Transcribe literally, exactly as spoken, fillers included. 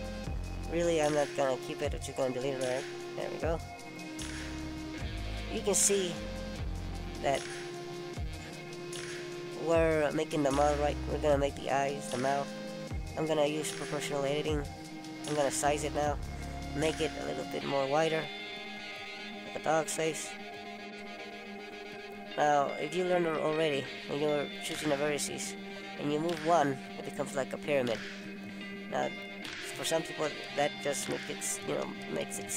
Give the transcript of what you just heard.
Really, I'm not gonna keep it, I'm just gonna delete it, right? There we go. You can see that we're making the model right. We're gonna make the eyes, the mouth. I'm gonna use proportional editing. I'm gonna size it now, make it a little bit more wider, like a dog's face. Now, if you learned already, when you're choosing the vertices, and you move one, it becomes like a pyramid. Now, for some people, that just makes it, you know, makes it